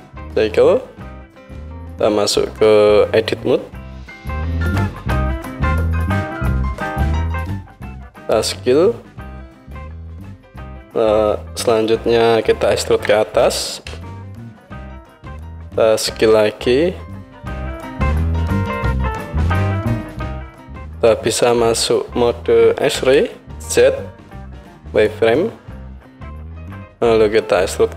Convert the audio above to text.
cycle. Kita masuk ke edit mode. Kita skill. Selanjutnya kita extrude ke atas. Kita skill lagi. Kita bisa masuk mode X-ray, Z, wireframe. Lalu kita extrude